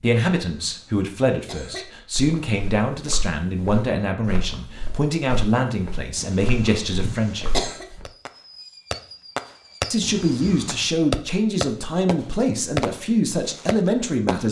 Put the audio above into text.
The inhabitants, who had fled at first, soon came down to the strand in wonder and admiration, pointing out a landing place and making gestures of friendship. This should be used to show changes of time and place, and a few such elementary matters